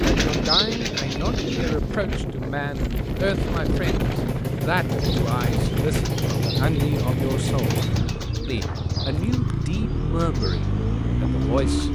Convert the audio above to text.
Your dying may not be a reproach to man and earth, my friends. That do I solicit from the honey of your soul. A new deep murmuring, and the voice